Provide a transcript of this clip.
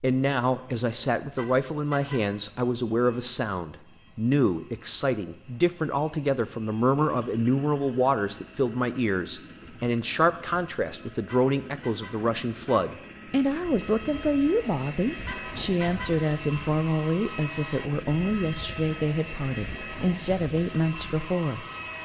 And now, as I sat with the rifle in my hands, I was aware of a sound. New, exciting, different altogether from the murmur of innumerable waters that filled my ears, and in sharp contrast with the droning echoes of the rushing flood. "And I was looking for you, Bobby," she answered as informally as if it were only yesterday they had parted, instead of 8 months before.